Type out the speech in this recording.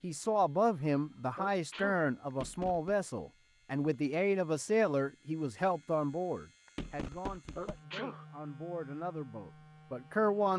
he saw above him the high stern of a small vessel, and with the aid of a sailor he was helped on board. Had gone to put bait on board another boat, but Kerwan